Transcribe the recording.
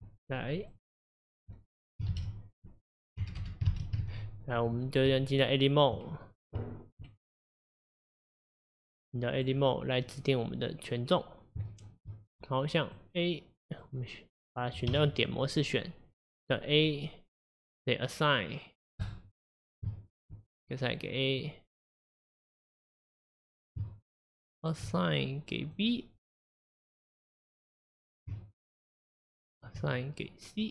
Đấy.那我们就用进来 Edit Mode， 你的 Edit Mode 来指定我们的权重。好，像 A， 我们把它选到点模式选的 A， 对 Assign 给 A，Assign 给 B，Assign 给 C。